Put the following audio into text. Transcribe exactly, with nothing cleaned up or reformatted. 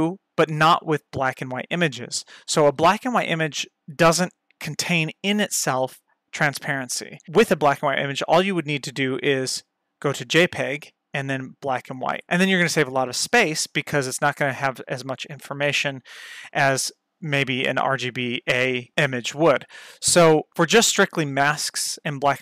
but not with black and white images. So a black and white image doesn't contain in itself transparency. With a black and white image, all you would need to do is go to JPEG and then black and white. And then you're going to save a lot of space because it's not going to have as much information as maybe an R G B A image would. So for just strictly masks and black